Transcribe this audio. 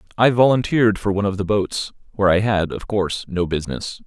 I volunteered for one of the boats, where I had, of course, no business.